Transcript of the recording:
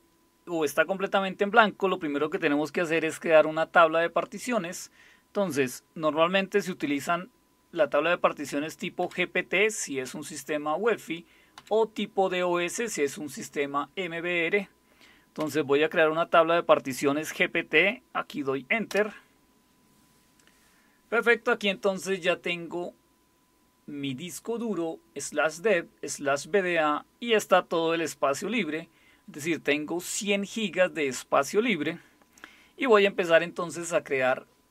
o está completamente en blanco, lo primero que tenemos que hacer es crear una tabla de particiones. Entonces, normalmente se utilizan la tabla de particiones tipo GPT si es un sistema UEFI o tipo DOS si es un sistema MBR. Entonces voy a crear una tabla de particiones GPT, aquí doy Enter. Perfecto, aquí entonces ya tengo mi disco duro /dev/bda y está todo el espacio libre. Es decir, tengo 100 gigas de espacio libre y voy a empezar entonces a crear